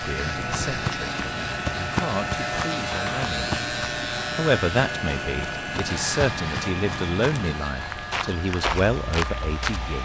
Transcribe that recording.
15th century, hard to prove or manage. However that may be, it is certain that he lived a lonely life till he was well over 80 years